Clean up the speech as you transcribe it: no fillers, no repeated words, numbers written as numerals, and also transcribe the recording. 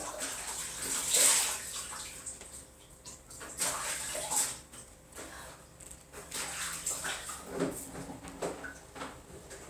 (no speech)